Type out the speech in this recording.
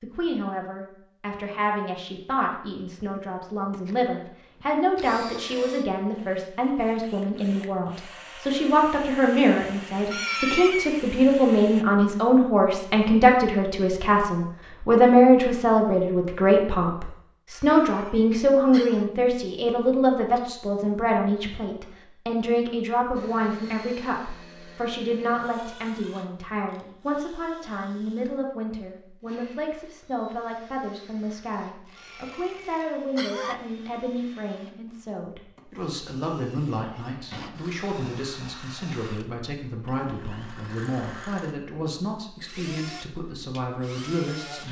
The Queen, however, after having, as she thought, eaten Snowdrop's lungs and liver, had no doubt that she was again the first and fairest woman in the world, so she walked up to her mirror and said: The King took the beautiful maiden on his own horse and conducted her to his castle, where the marriage was celebrated with great pomp. Snowdrop, being so hungry and thirsty, ate a little of the vegetables and bread on each plate, and drank a drop of wine from every cup, for she did not like to empty one entirely. Once upon a time, in the middle of winter, when the flakes of snow fell like feathers from the sky, a queen sat at a window set in an ebony frame and sewed. It was a lovely moonlight night, and we shortened the distance considerably by taking the bridle path over the moor, provided that it was not expedient to put the survivor of the duellists